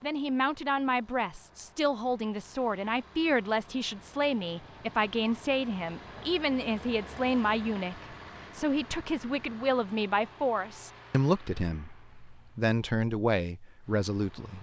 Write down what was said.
Then he mounted on my breast, still holding the sword, and I feared lest he should slay me, if I gainsayed him, even as he had slain my eunuch. So he took his wicked will of me by force. I looked at him, then turned away resolutely.